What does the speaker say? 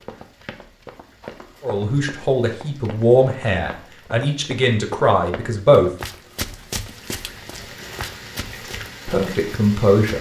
Coral, who should hold a heap of warm hair, and each begin to cry because both. Perfect composure.